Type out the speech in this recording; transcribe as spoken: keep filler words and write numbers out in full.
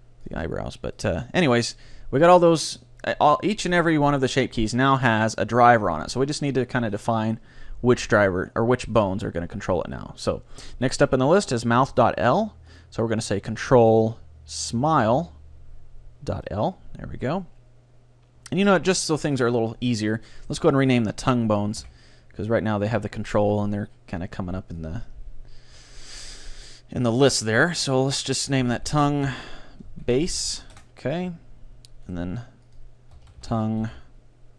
the eyebrows. But uh, anyways, we got all those. All, each and every one of the shape keys now has a driver on it. So we just need to kind of define which driver or which bones are going to control it now. So next up in the list is mouth.l. So we're going to say control smile.l. There we go. And you know what, just so things are a little easier, let's go ahead and rename the tongue bones, because right now they have the control and they're kind of coming up in the in the list there. So let's just name that tongue base, okay, and then tongue